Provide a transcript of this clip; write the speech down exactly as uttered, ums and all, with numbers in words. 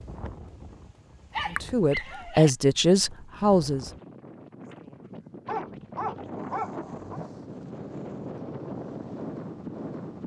to it as ditches, houses.